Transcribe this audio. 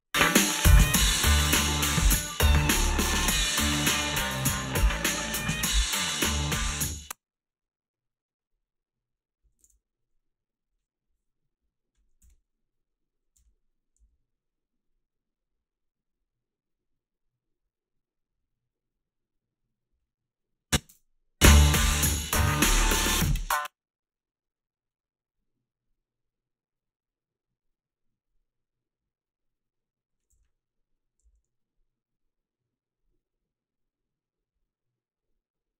(no speech)